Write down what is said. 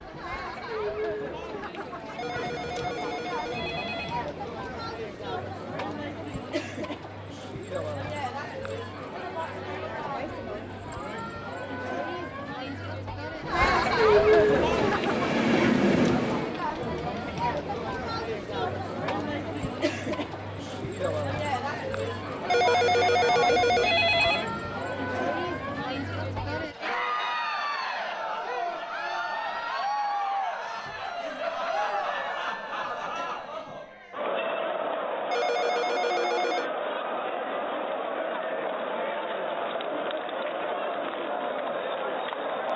(no speech)